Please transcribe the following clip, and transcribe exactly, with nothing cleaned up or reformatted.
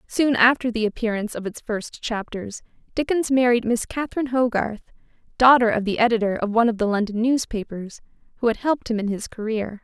Soon after the appearance of its first chapters, Dickens married Miss Catherine Hogarth, daughter of the editor of one of the London newspapers, who had helped him in his career.